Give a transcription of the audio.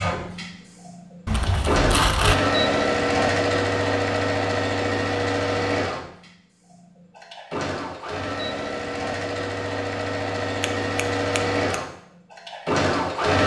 (no speech)